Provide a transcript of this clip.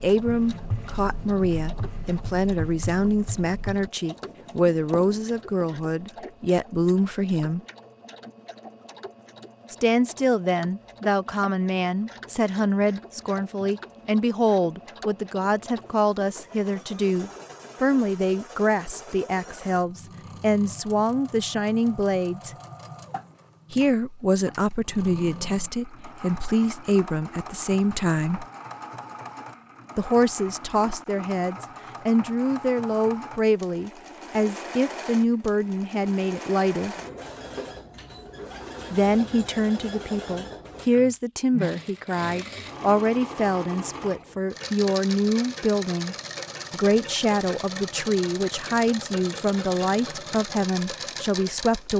Abram caught Maria and planted a resounding smack on her cheek where the roses of girlhood yet bloomed for him. "Stand still, then, thou common man," said Hunred scornfully, "and behold what the gods have called us hither to do." Firmly they grasped the axe helves and swung the shining blades. Here was an opportunity to test it and please Abram at the same time. The horses tossed their heads and drew their load bravely, as if the new burden had made it lighter. Then he turned to the people. "Here is the timber," he cried, "already felled and split for your new building, great shadow of the tree which hides you from the light of heaven shall be swept